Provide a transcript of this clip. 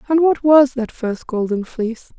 And what was that first golden fleece?